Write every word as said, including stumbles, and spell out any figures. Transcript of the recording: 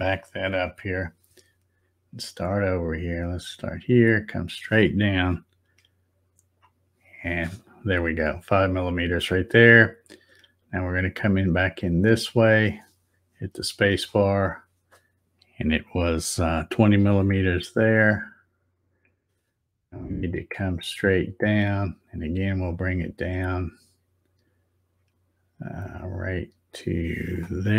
back that up here and start over here. Let's start here, come straight down. And there we go, five millimeters right there. Now we're going to come in back in this way, hit the space bar, and it was uh, twenty millimeters there. We need to come straight down, and again, we'll bring it down uh, right to there.